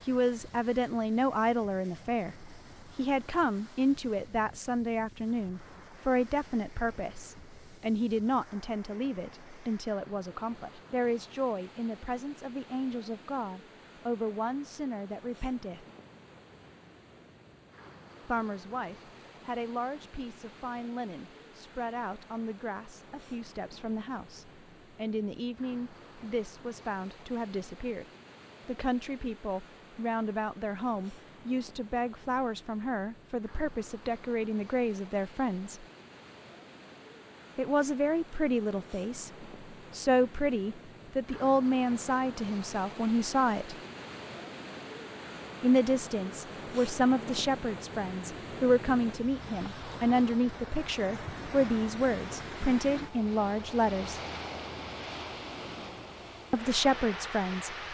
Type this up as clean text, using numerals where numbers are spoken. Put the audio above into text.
He was evidently no idler in the fair. He had come into it that Sunday afternoon for a definite purpose, and he did not intend to leave it until it was accomplished. There is joy in the presence of the angels of God over one sinner that repenteth. Farmer's wife had a large piece of fine linen spread out on the grass a few steps from the house, and in the evening this was found to have disappeared. The country people round about their home used to beg flowers from her for the purpose of decorating the graves of their friends. It was a very pretty little face, so pretty that the old man sighed to himself when he saw it. In the distance were some of the shepherd's friends who were coming to meet him, and underneath the picture were these words, printed in large letters. Of the shepherd's friends